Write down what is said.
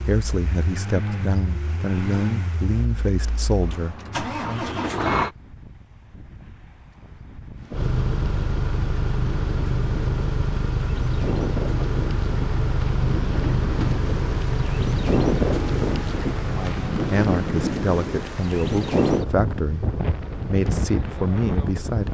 Scarcely had he stepped down than a young, lean-faced soldier anarchist delegate from the Obuku factory made a seat for me beside